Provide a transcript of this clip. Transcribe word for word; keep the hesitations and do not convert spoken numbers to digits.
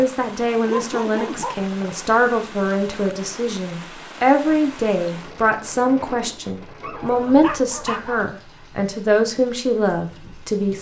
Since that day when Mister Lennox came and startled her into a decision, every day brought some question, momentous to her and to those whom she loved, to be